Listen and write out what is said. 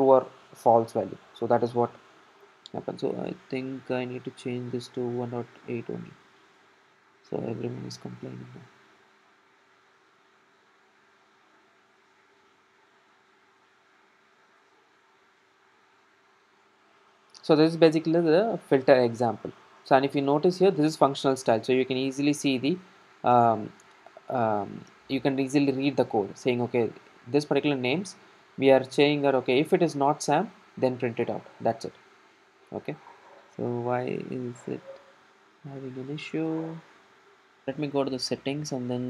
or false value. So that is what happens. So I think I need to change this to 1.8 only. So everyone is complaining now. So this is basically the filter example. So and if you notice here, this is functional style. So you can easily see the you can easily read the code saying, okay, this particular names we are saying that, okay, if it is not Sam, then print it out. That's it. Okay. So why is it having an issue? Let me go to the settings and then